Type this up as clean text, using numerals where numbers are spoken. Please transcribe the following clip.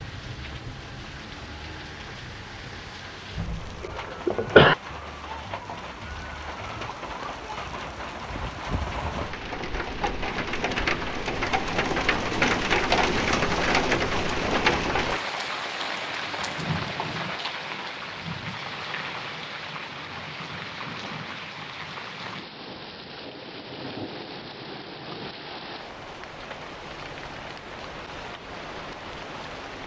(no speech)